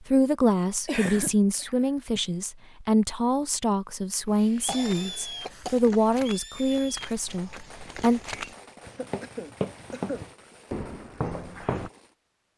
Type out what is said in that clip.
Through the glass could be seen swimming fishes and tall stalks of swaying seaweeds, for the water was clear as crystal, and